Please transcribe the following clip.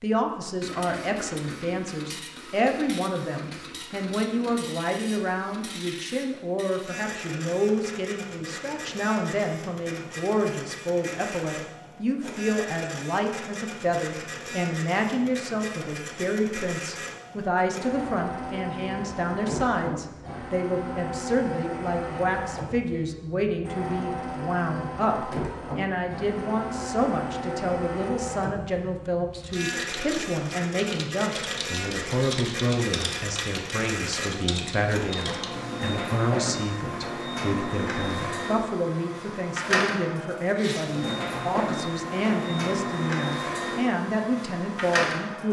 The officers are excellent dancers, every one of them, and when you are gliding around, your chin or perhaps your nose getting a scratch now and then from a gorgeous gold epaulette, you feel as light as a feather, and imagine yourself with a fairy prince, with eyes to the front and hands down their sides. They look absurdly like wax figures waiting to be wound up. And I did want so much to tell the little son of General Phillips to pitch one and make him jump. And they horribly groaned as their brains were being battered in, and the arms seethed with their blood. Buffalo meat for Thanksgiving dinner for everybody, officers and enlisted men, and that Lieutenant Baldwin, who